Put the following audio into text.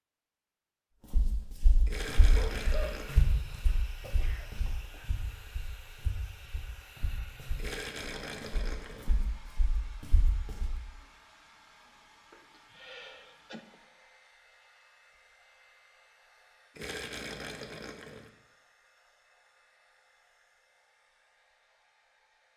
(no speech)